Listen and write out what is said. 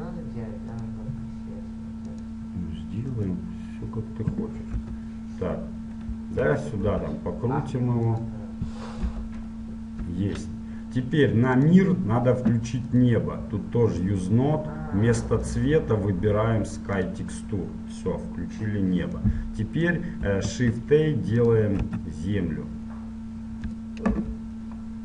Надо взять, надо сделаем все как ты хочешь. Так, да, сюда там покрутим его. Есть. Теперь на мир надо включить небо. Тут тоже use not. Вместо цвета выбираем Sky Texture. Все, включили небо. Теперь Shift-A делаем землю.